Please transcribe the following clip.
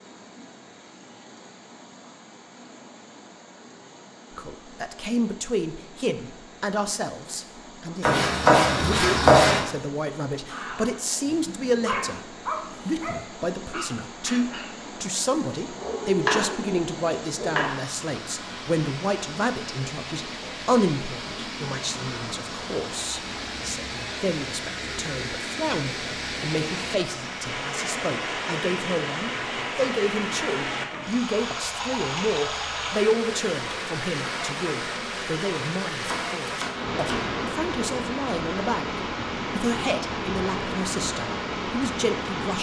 That came between him and ourselves and it, said the White Rabbit, but it seems to be a letter written by the prisoner to somebody. They were just beginning to write this down on their slates when the White Rabbit interrupted. Unimportant, Your Majesty means, of course, he said in a very respectful tone, but frowned and making faces at him as he spoke. I gave her one, they gave him two, you gave us 3 or more. They all returned from him to you, though they were mine before. She found herself lying on the bank, with her head in the lap of her sister, who was gently brushing